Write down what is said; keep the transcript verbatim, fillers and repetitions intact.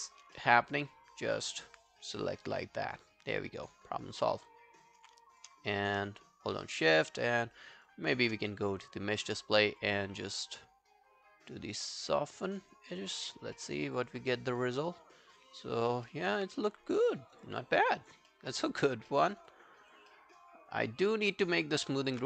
happening, just select like that. There we go, problem solved. And hold on shift, and maybe we can go to the mesh display and just do the soften edges. Let's see what we get the result. So yeah, it looked good, not bad. That's a good one. I do need to make the smoothing